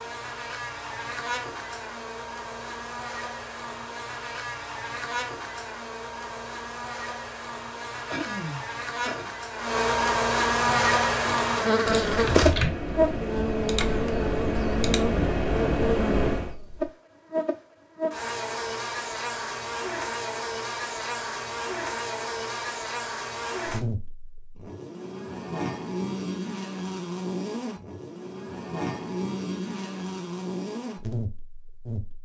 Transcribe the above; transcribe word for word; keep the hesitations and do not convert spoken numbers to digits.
(no speech)